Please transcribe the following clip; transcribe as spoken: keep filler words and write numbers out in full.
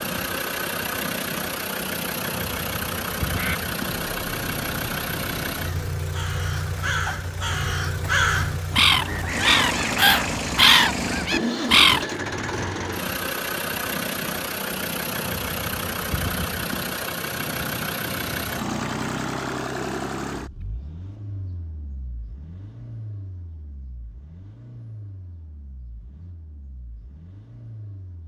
(no speech)